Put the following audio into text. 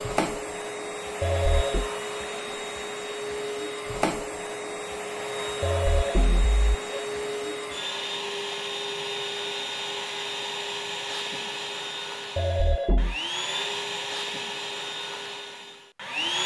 (no speech)